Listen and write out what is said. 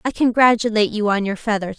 I congratulate you on your feather